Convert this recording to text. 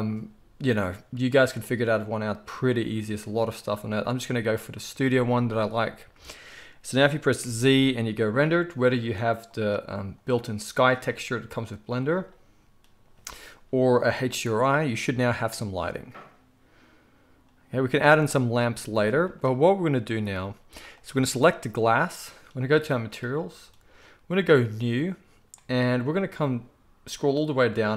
you know, you guys can figure that one out pretty easy. There's a lot of stuff on that. I'm just going to go for the studio one that I like. So now if you press Z and you go rendered, whether you have the built-in sky texture that comes with Blender or a HDRI, you should now have some lighting. Okay, we can add in some lamps later, but what we're going to do now is we're going to select the glass. We're going to go to our materials. We're going to go new, and we're going to scroll all the way down